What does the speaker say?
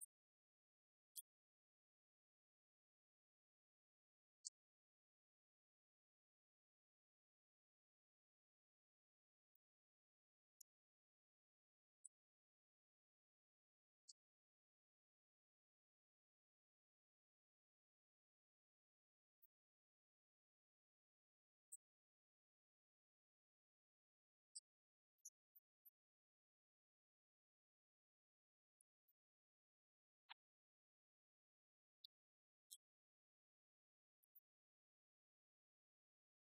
(no speech)